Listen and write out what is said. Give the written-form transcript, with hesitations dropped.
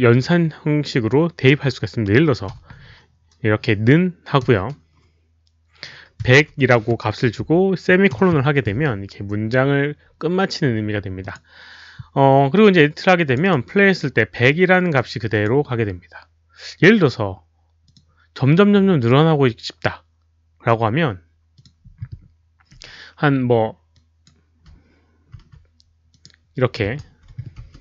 연산 형식으로 대입할 수가 있습니다. 예를 들어서 이렇게 는 하고요. 100이라고 값을 주고 세미콜론을 하게 되면 이렇게 문장을 끝마치는 의미가 됩니다. 그리고 이제 에디트를 하게 되면 플레이했을 때 100이라는 값이 그대로 가게 됩니다. 예를 들어서 점점 늘어나고 싶다 라고 하면 한 이렇게